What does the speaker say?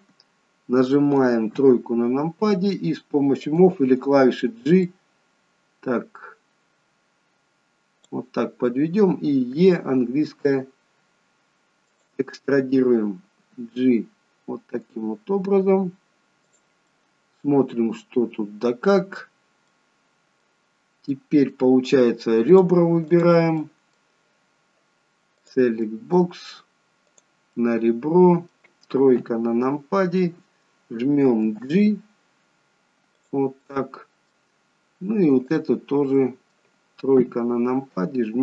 Нажимаем тройку на нампаде и с помощью Move или клавиши G, так, вот так подведем и E английское экстрадируем. G вот таким вот образом. Смотрим, что тут да как. Теперь получается ребра выбираем. Select Box на ребро. Тройка на нампаде. Жмем G. Вот так. Ну и вот это тоже тройка на нампаде. Жмем